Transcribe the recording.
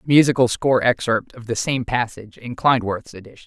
Musical score excerpt of the same passage in Klindworth's edition.